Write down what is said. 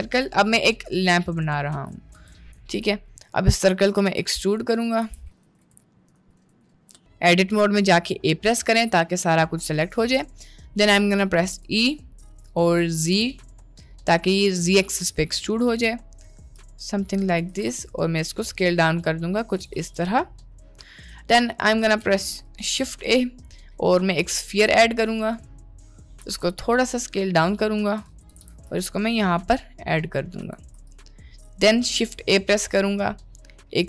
Circle. अब मैं एक लैंप बना रहा हूँ, ठीक है। अब इस सर्कल को मैं एक्सट्रूड करूँगा। एडिट मोड में जाके A प्रेस करें ताकि सारा कुछ सेलेक्ट हो जाए। Then I am gonna press E और Z ताकि ये Z एक्सिस पे एक्सट्रूड हो जाए, समथिंग लाइक दिस। और मैं इसको स्केल डाउन कर दूंगा कुछ इस तरह। Then I am gonna press shift A और मैं एक स्फीयर ऐड करूँगा, उसको थोड़ा सा स्केल डाउन करूँगा और इसको मैं यहाँ पर ऐड कर दूँगा। देन शिफ्ट A प्रेस करूँगा, एक